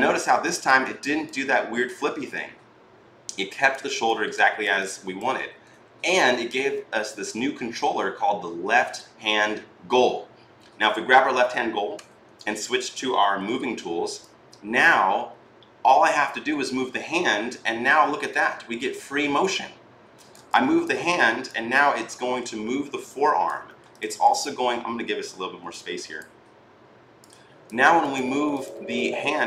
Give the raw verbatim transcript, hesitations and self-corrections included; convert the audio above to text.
Notice how this time it didn't do that weird flippy thing. It kept the shoulder exactly as we wanted. And it gave us this new controller called the left hand goal. Now if we grab our left hand goal and switch to our moving tools, now all I have to do is move the hand, and now look at that, we get free motion. I move the hand and now it's going to move the forearm. It's also going, I'm going to give us a little bit more space here. Now when we move the hand